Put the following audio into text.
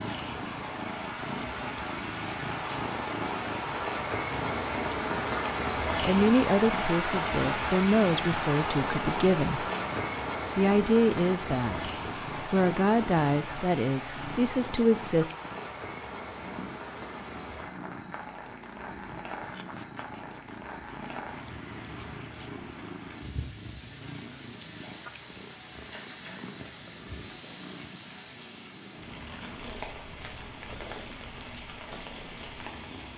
And many other proofs of this than those referred to could be given. The idea is that where a god dies, that is, ceases to exist,